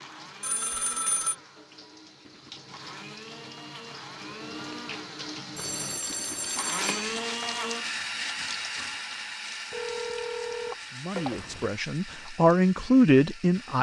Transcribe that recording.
Money expression are included in